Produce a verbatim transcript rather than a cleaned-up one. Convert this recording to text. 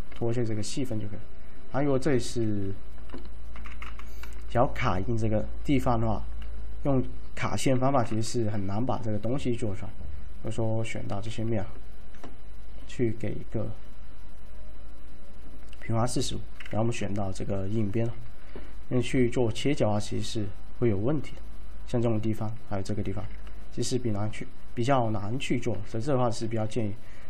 拖去这个细分就可以。还有这里是想要卡印这个地方的话，用卡线方法其实是很难把这个东西做出来。比如说我选到这些面，去给一个平滑四十五，然后我们选到这个印边，因为去做切角啊，其实是会有问题的。像这种地方，还有这个地方，其实比难去比较难去做，所以这个话是比较建议